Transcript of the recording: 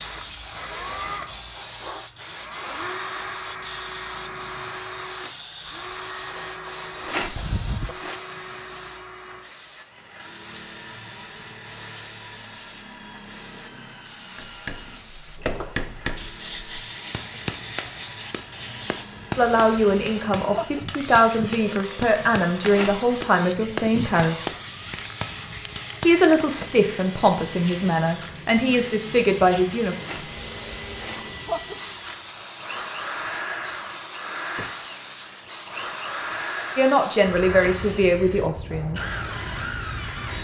Will allow you an income of 50,000 livres per annum during the whole time of your stay in Paris. He is a little stiff and pompous in his manner, and he is disfigured by his uniform. We are not generally very severe with the Austrians.